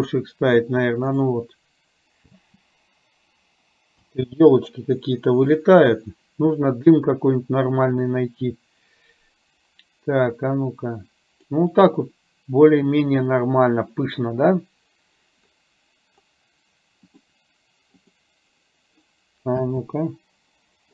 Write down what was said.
экспает, наверное, ну вот. Елочки какие-то вылетают. Нужно дым какой-нибудь нормальный найти. Так, а ну-ка. Ну так вот более-менее нормально, пышно, да? А ну-ка.